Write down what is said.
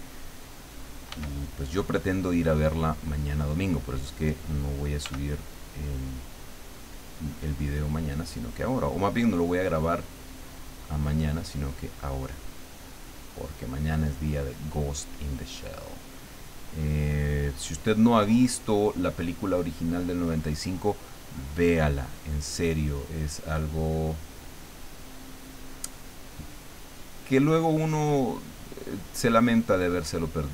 Y pues yo pretendo ir a verla mañana domingo, por eso es que no voy a subir el video mañana, sino que ahora, o más bien no lo voy a grabar a mañana, sino que ahora, porque mañana es día de Ghost in the Shell. Si usted no ha visto la película original del 95, véala, en serio, es algo que luego uno se lamenta de habérselo perdido.